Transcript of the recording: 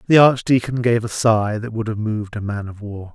The Archdeacon gave a sigh that would have moved a man of war.